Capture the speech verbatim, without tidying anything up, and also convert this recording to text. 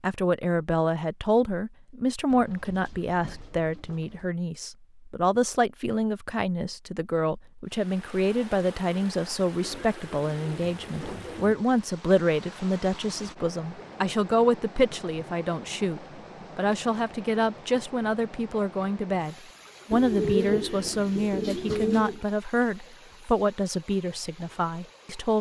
After what Arabella had told her, Mister Morton could not be asked there to meet her niece. But all the slight feeling of kindness to the girl which had been created by the tidings of so respectable an engagement were at once obliterated from the Duchess's bosom. "I shall go with the Pytchley if I don't shoot, but I shall have to get up just when other people are going to bed." One of the beaters was so near that he could not but have heard, but what does a beater signify? He told